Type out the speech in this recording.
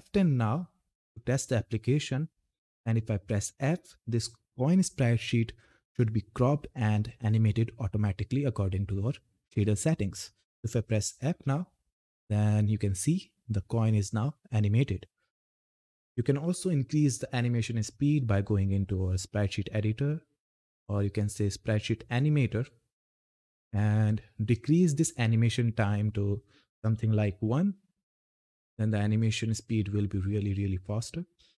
F10 now to test the application, and if I press F, this coin sprite sheet should be cropped and animated automatically according to our shader settings. If I press F now, then you can see the coin is now animated. You can also increase the animation speed by going into our sprite sheet editor, or you can say sprite sheet animator, and decrease this animation time to something like 1. Then the animation speed will be really faster.